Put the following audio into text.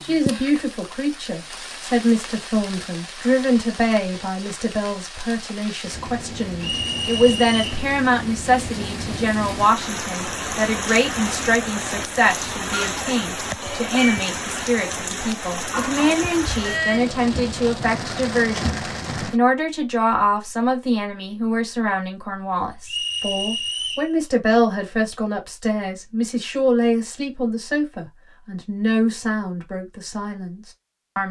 "She is a beautiful creature," said Mr. Thornton, driven to bay by Mr. Bell's pertinacious questioning. It was then a paramount necessity to General Washington that a great and striking success should be obtained to animate the spirits of the people. The commander-in-chief then attempted to effect a diversion in order to draw off some of the enemy who were surrounding Cornwallis. For, when Mr. Bell had first gone upstairs, Mrs. Shaw lay asleep on the sofa, and no sound broke the silence.